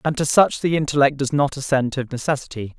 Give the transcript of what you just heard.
and to such the intellect does not assent of necessity.